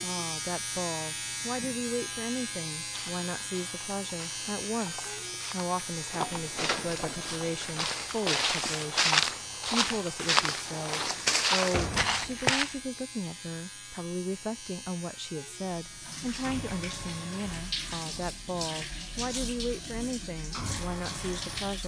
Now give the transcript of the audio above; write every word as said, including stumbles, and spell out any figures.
Ah, that ball. Why did we wait for anything? Why not seize the pleasure at once? How often is happiness destroyed by preparation, foolish preparation? You told us it would be so. Oh, she believed he was looking at her, probably reflecting on what she had said, and trying to understand the manner. Ah, that ball. Why did we wait for anything? Why not seize the pleasure